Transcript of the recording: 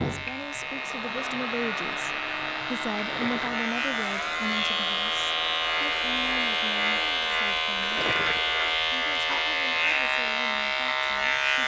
Spanish speaks of the wisdom of ages," he said, and without another word went into the house. "How fine of him!" said Fanny. "He gets her ever so lonely, that's all. He's